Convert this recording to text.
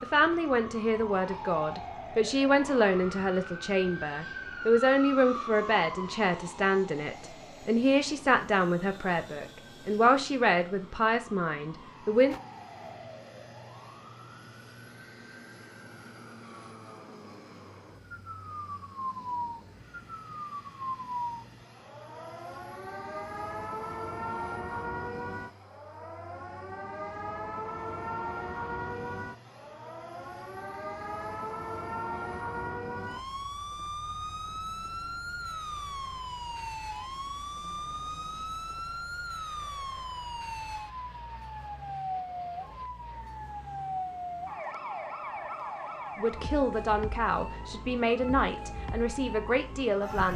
The family went to hear the word of God, but she went alone into her little chamber. There was only room for a bed and chair to stand in it, and here she sat down with her prayer book, and while she read with a pious mind, the wind would kill the dun cow should be made a knight and receive a great deal of land.